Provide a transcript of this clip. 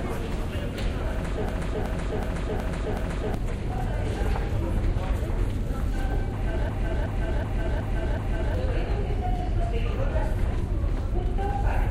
(no speech)